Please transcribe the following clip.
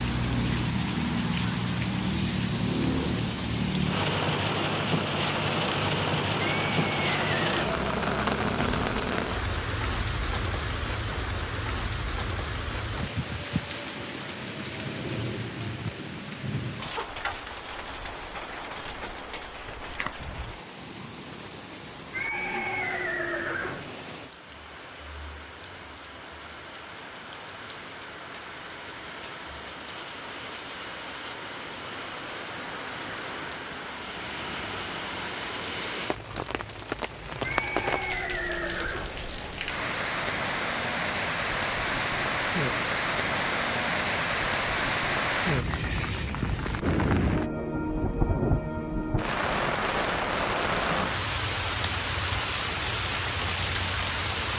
(no speech)